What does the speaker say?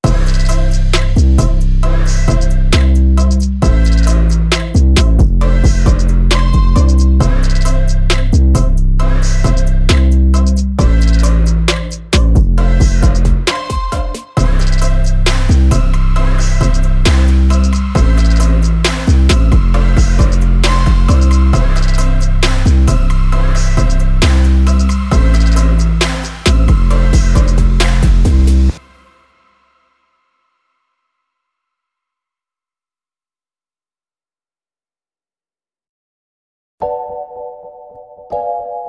(no speech)